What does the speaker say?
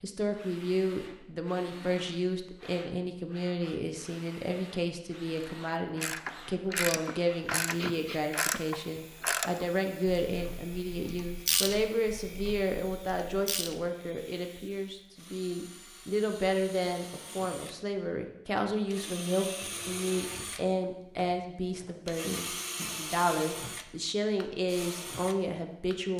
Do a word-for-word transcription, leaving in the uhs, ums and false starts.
Historically viewed, the money first used in any community is seen in every case to be a commodity capable of giving immediate gratification, a direct good and immediate use. When labor is severe and without joy to the worker, it appears to be little better than a form of slavery. Cows are used for milk, meat, and as beasts of burden. The dollar, the shilling is only a habitual